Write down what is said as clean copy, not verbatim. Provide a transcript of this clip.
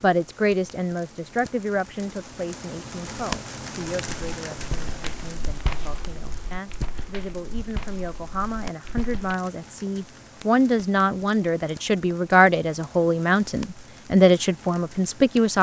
but its greatest and most destructive eruption took place in 1812. The Yoka Great Eruption is the 18th century volcano. Vast, visible even from Yokohama and 100 miles at sea, one does not wonder that it should be regarded as a holy mountain, and that it should form a conspicuous